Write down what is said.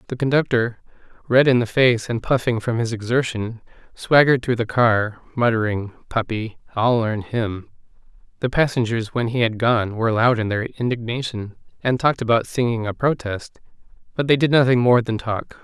The conductor, red in the face and puffing from his exertion, swaggered through the car, muttering, "Puppy, I'll learn him." The passengers, when he had gone, were loud in their indignation and talked about singing a protest, but they did nothing more than talk.